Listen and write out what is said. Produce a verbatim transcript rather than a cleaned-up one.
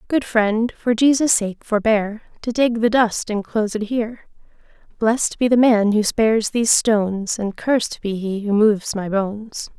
Good friend, for Jesus' sake forbear to dig the dust and close it here. Blessed be the man who spares these stones, and cursed be he who moves my bones.